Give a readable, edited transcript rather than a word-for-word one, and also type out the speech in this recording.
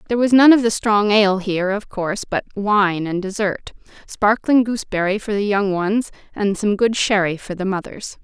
There was none of the strong ale here, of course, but wine and dessert, sparkling gooseberry for the young ones, and some good sherry for the mothers.